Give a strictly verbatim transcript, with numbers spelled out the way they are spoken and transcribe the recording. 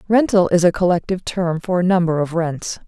Rental is a collective term for a number of rents.